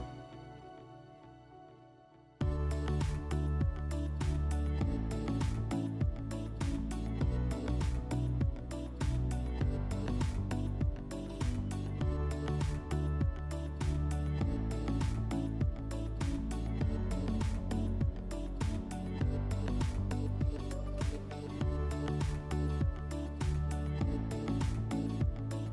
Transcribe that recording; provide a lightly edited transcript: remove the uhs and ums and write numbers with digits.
(no speech)